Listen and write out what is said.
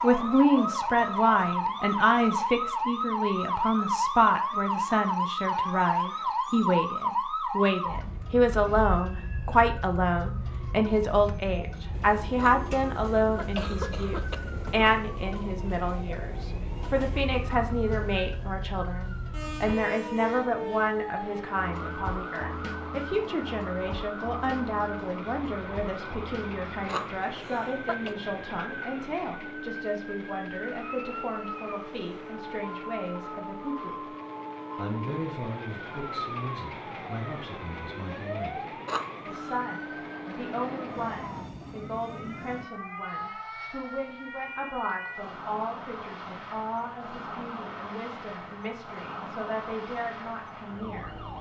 with wings spread wide and eyes fixed eagerly upon the spot where the sun was sure to rise. He waited. He was alone, quite alone, in his old age, as he had been alone in his youth and in his middle years. For the phoenix has neither mate nor children, and there is never but one of his kind upon the earth. A future generation will undoubtedly wonder where this peculiar kind of thrush got its unusual tongue and tail, just as we wondered at the deformed little feet and strange ways of the cuckoo. I'm very fond of books and music. My harpsichord is my delight. The sun, the only one, the golden crimson one, who when he went abroad filled all creatures with awe of his beauty and wisdom and mystery, so that they dared not come near.